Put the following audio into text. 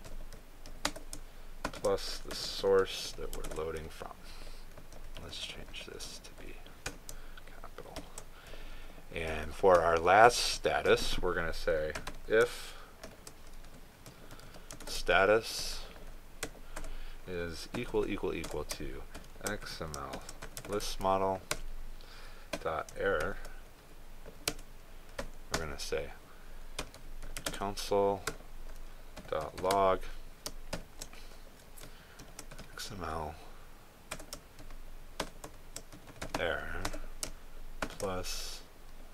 plus the source that we're loading from. Let's change this to be capital. And for our last status, we're going to say if status is equal to XML list model dot error, we're going to say console.log XML error plus